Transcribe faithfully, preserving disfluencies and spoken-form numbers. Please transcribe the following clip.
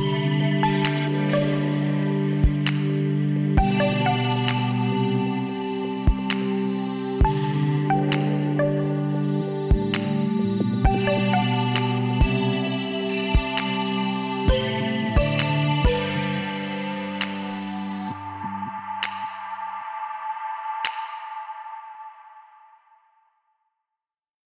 (no speech)